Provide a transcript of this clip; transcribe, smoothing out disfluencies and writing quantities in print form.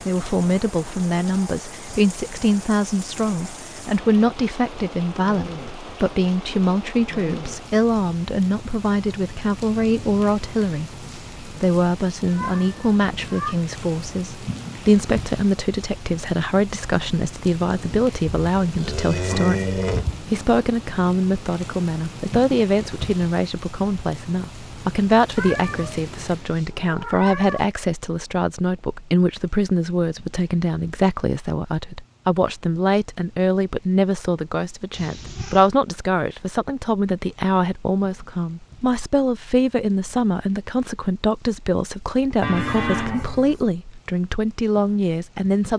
They were formidable from their numbers, being 16,000 strong, and were not defective in valour, but being tumultuary troops, ill-armed and not provided with cavalry or artillery. They were but an unequal match for the king's forces. The inspector and the two detectives had a hurried discussion as to the advisability of allowing him to tell his story. He spoke in a calm and methodical manner, as though the events which he narrated were commonplace enough. I can vouch for the accuracy of the subjoined account, for I have had access to Lestrade's notebook, in which the prisoner's words were taken down exactly as they were uttered. I watched them late and early, but never saw the ghost of a chance. But I was not discouraged, for something told me that the hour had almost come. My spell of fever in the summer and the consequent doctor's bills have cleaned out my coffers completely during 20 long years, and then